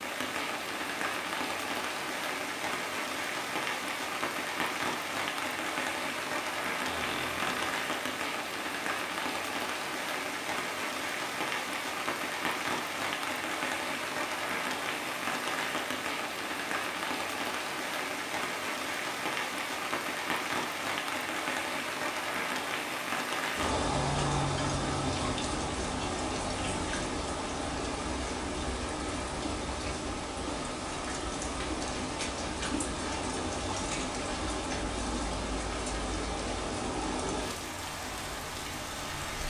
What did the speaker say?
(no speech)